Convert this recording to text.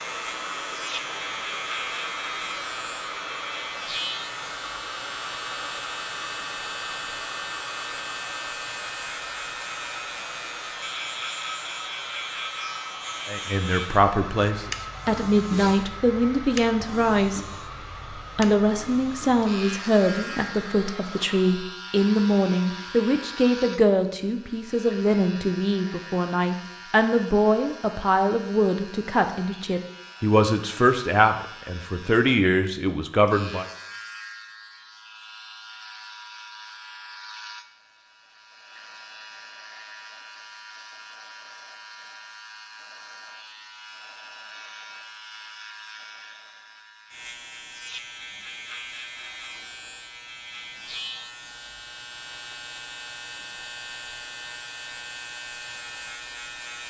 In their proper places. At midnight the wind began to rise, and a rustling sound was heard at the foot of the tree. In the morning the witch gave the girl 2 pieces of linen to weave before night, and the boy a pile of wood to cut into chips. He was its first abbot, and for 30 years it was governed by